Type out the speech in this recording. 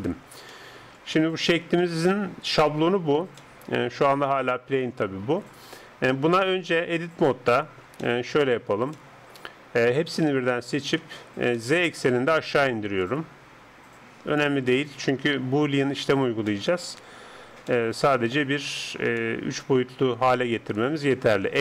Şimdi bu şeklimizin şablonu bu. Şu anda hala plain tabi bu. Buna önce edit modda şöyle yapalım. Hepsini birden seçip z ekseninde aşağı indiriyorum. Önemli değil çünkü boolean işlem uygulayacağız. Sadece bir 3 boyutlu hale getirmemiz yeterli.